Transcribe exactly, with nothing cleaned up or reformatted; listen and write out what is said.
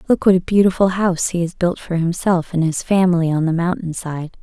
Look what a beautiful house he has built for himself and his family on the mountainside.